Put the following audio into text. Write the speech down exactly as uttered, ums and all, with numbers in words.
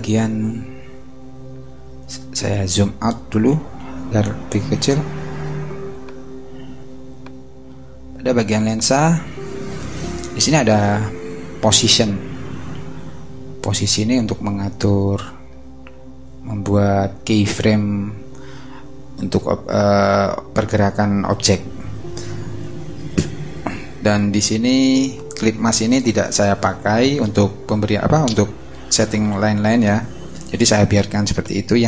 bagian saya zoom out dulu agar lebih kecil. Pada bagian lensa di sini ada position. Posisi ini untuk mengatur, membuat keyframe untuk uh, pergerakan objek. Dan di sini clip mask ini tidak saya pakai untuk pemberi apa untuk setting lain-lain ya. Jadi saya biarkan seperti itu. Yang